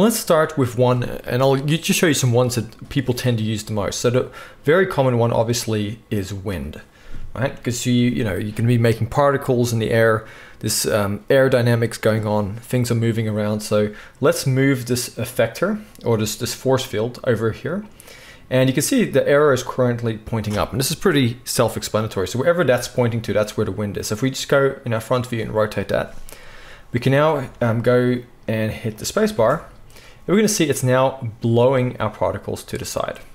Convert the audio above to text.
Let's start with one, and I'll just show you some ones that people tend to use the most. So the very common one obviously is wind, right? Because you can be making particles in the air, this aerodynamics going on, things are moving around. So let's move this effector, or this force field over here. And you can see the arrow is currently pointing up, and this is pretty self-explanatory. So wherever that's pointing to, that's where the wind is. So if we just go in our front view and rotate that, we can now go and hit the space bar. And we're going to see it's now blowing our particles to the side.